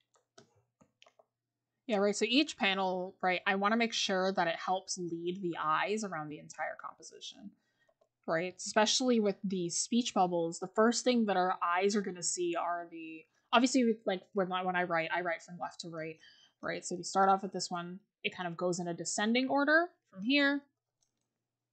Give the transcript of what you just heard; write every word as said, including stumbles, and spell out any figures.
Yeah, right. So each panel, right, I want to make sure that it helps lead the eyes around the entire composition, right? Especially with these speech bubbles, the first thing that our eyes are going to see are the, obviously, like when I, when I write, I write from left to right, right? So we start off with this one. It kind of goes in a descending order from here